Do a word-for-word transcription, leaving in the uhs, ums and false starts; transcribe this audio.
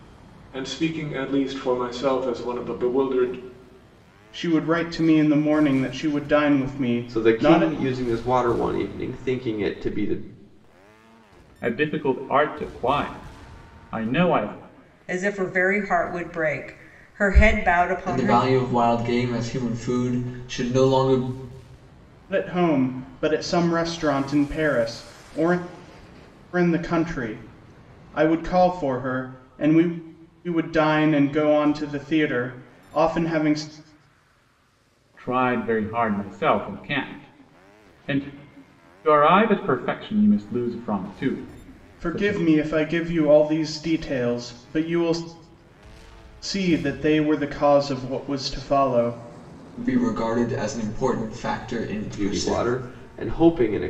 And speaking at least for myself as one of the bewildered, she would write to me in the morning that she would dine with me. So the king not using this water one evening, thinking it to be the... a difficult art to acquire. I know I... As if her very heart would break. Her head bowed upon her... And the value of wild game as human food should no longer... at home, but at some restaurant in Paris, or in the country. I would call for her, and we, we would dine and go on to the theater, often having... tried very hard myself and can't. And to arrive at perfection you must lose from it too. Forgive me if I give you all these details, but you will see that they were the cause of what was to follow. Be regarded as an important factor in beauty water, and hoping in a